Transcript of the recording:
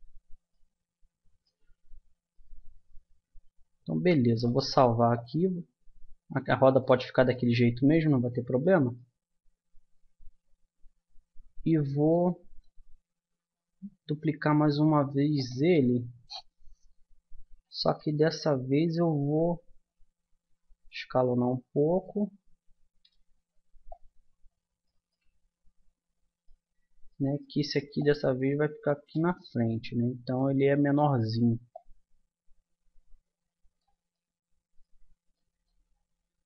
Então beleza, eu vou salvar aqui. A roda pode ficar daquele jeito mesmo, não vai ter problema. E vou duplicar mais uma vez ele. Só que dessa vez eu vou escalonar um pouco. Né, que esse aqui dessa vez vai ficar aqui na frente, né? Então ele é menorzinho.